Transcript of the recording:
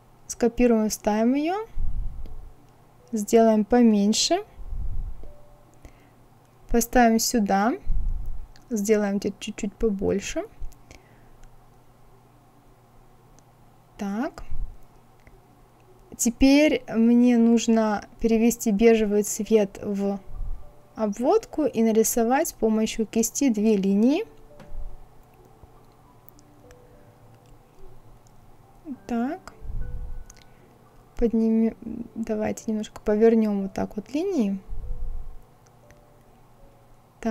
Скопируем, вставим ее, сделаем поменьше, поставим сюда, сделаем где-то чуть-чуть побольше. Так. Теперь мне нужно перевести бежевый цвет в обводку и нарисовать с помощью кисти 2 линии. Так. Поднимем, давайте немножко повернем вот так вот линии.